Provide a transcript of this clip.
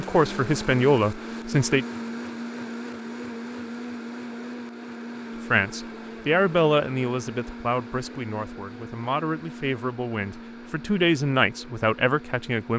course for Hispaniola, since they... France. The Arabella and the Elizabeth plowed briskly northward with a moderately favorable wind for 2 days and nights without ever catching a glimpse